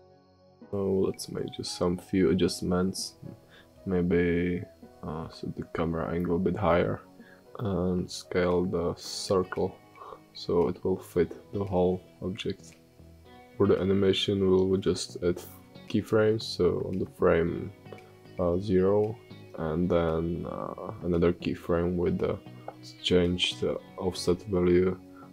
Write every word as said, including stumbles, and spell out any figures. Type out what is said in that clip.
Oh, let's make just some few adjustments. Maybe uh, set the camera angle a bit higher and scale the circle so it will fit the whole object. For the animation, we'll just add keyframes, so on the frame uh, zero, and then uh, another keyframe with the changed uh, offset value